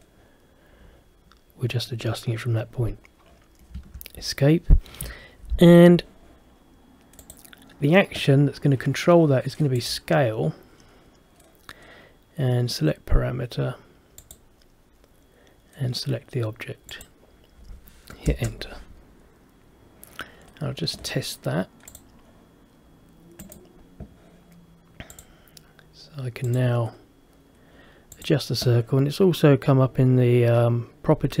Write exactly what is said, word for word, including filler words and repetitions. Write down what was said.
we're just adjusting it from that point. Escape, and the action that's going to control that is going to be scale, and select parameter and select the object. Hit enter. I'll just test that. So I can now adjust the circle, and it's also come up in the um, properties